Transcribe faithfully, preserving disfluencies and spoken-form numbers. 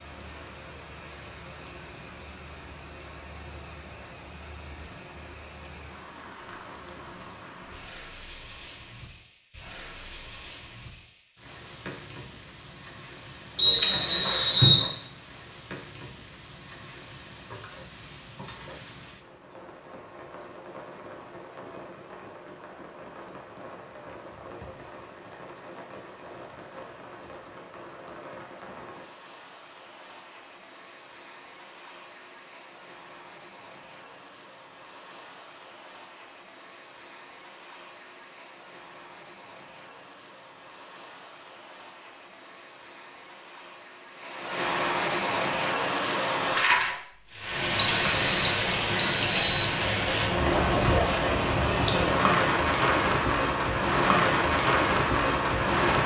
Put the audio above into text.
(no speech)